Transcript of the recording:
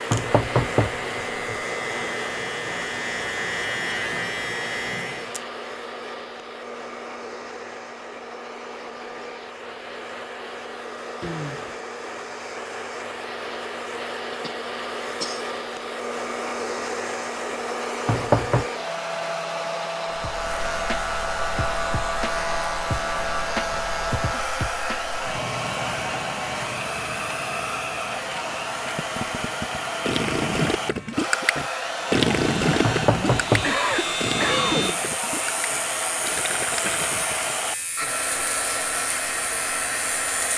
(no speech)